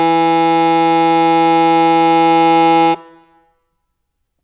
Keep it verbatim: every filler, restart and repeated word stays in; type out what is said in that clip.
(no speech)